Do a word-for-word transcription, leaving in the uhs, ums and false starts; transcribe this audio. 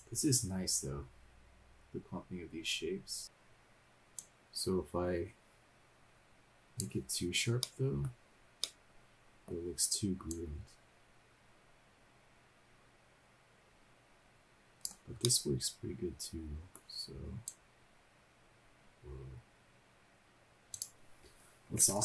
This is nice though, the clumping of these shapes. So if I make it too sharp though, it looks too groomed. But this works pretty good too, so whoa. That's awesome.